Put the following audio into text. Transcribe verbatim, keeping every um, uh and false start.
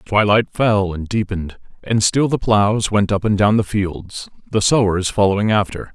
Twilight fell and deepened, and still the plows went up and down the fields, the sowers following after.